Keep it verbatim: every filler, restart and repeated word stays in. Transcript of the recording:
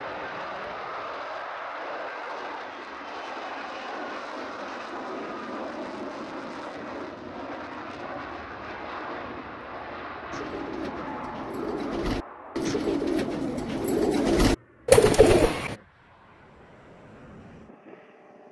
(no speech)